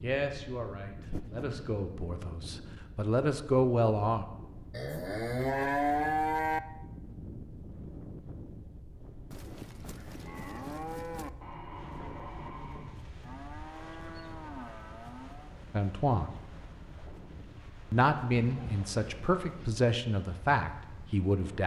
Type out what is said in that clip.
Yes, you are right. Let us go, Porthos, but let us go well armed. Antoine, not been in such perfect possession of the fact, he would have doubted.